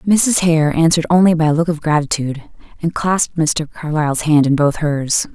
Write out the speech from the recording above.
Mrs. Hare answered only by a look of gratitude, and clasped Mr. Carlyle's hand in both hers.